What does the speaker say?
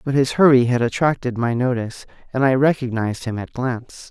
but his hurry had attracted my notice, and I recognized him at a glance.